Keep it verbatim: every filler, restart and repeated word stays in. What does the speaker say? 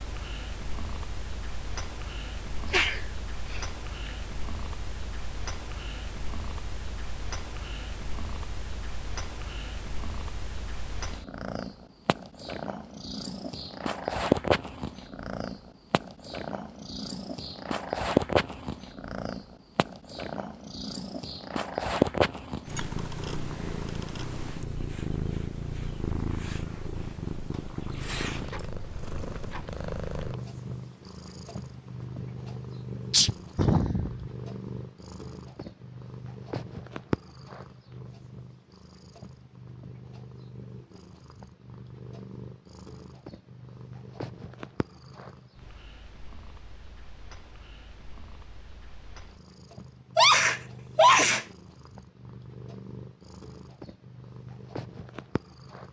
(no speech)